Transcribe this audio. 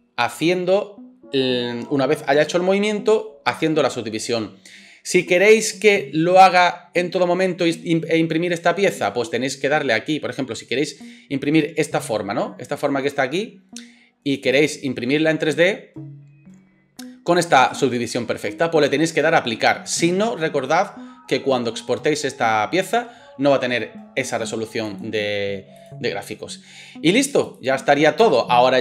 haciendo, una vez haya hecho el movimiento, haciendo la subdivisión. Si queréis que lo haga en todo momento e imprimir esta pieza, pues tenéis que darle aquí, por ejemplo, si queréis imprimir esta forma, ¿no? Esta forma que está aquí, y queréis imprimirla en 3D con esta subdivisión perfecta, pues le tenéis que dar a aplicar. Si no, recordad que cuando exportéis esta pieza no va a tener esa resolución de gráficos. Y listo, ya estaría todo. Ahora